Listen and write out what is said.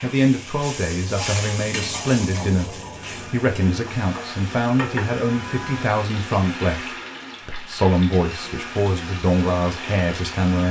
at the end of 12 days after having made a splendid dinner. He reckoned his accounts and found that he had only 50,000 francs left. Solemn voice which caused Danglars' hair to stand on end.